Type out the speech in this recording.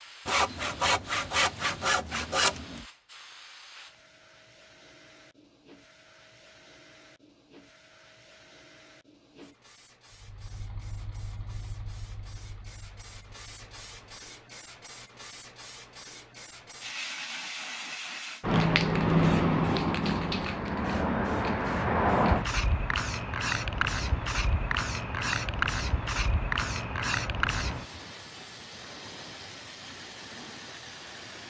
(no speech)